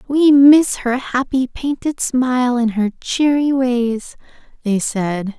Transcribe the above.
"We miss her happy painted smile and her cheery ways," they said.